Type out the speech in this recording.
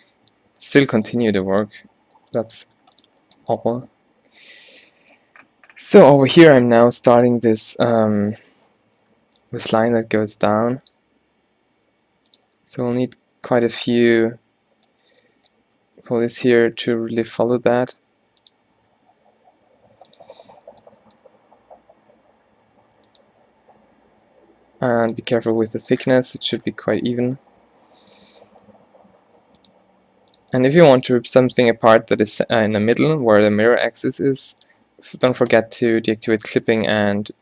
still continue the work. That's all. So over here I'm now starting this this line that goes down. So we'll need quite a few pulleys here to really follow that. And be careful with the thickness, it should be quite even. And if you want to rip something apart that is in the middle, where the mirror axis is, don't forget to deactivate clipping and